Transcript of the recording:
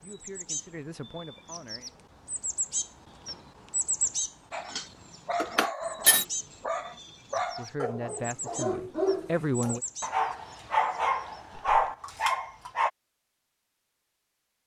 You appear to consider this a point of honor. Was heard in that vast assembly. Everyone